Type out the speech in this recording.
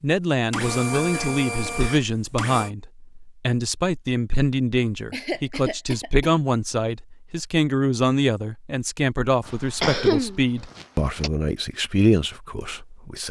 Ned Land was unwilling to leave his provisions behind, and despite the impending danger, he clutched his pig on one side, his kangaroos on the other, and scampered off with respectable speed. Part of the night's experience, of course.